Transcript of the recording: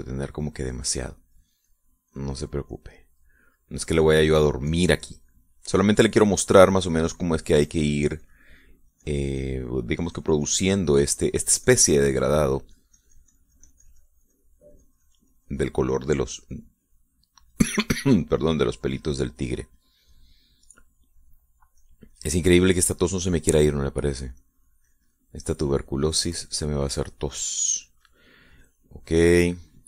tener como que demasiado. No se preocupe. No es que le vaya yo a dormir aquí. Solamente le quiero mostrar más o menos cómo es que hay que ir, digamos que produciendo esta especie de degradado del color de los perdón, de los pelitos del tigre. Es increíble que esta tos no se me quiera ir, ¿no le parece? Esta tuberculosis se me va a hacer tos. Ok,